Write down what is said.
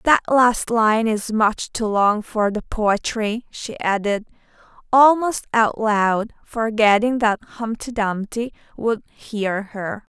"That last line is much too long for the poetry," she added, almost out loud, forgetting that Humpty Dumpty would hear her.